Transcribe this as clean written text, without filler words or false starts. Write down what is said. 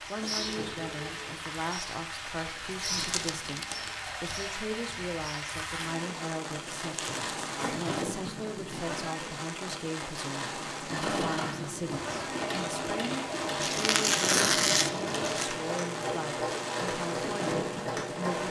One morning together, as the last ox cart creaked into the distance, the fur traders realized that the mining heralded the settler, and that the settler would fence off the hunter's game preserve and the farms and cities. In the spring, the traders released a swarm flood in California, and over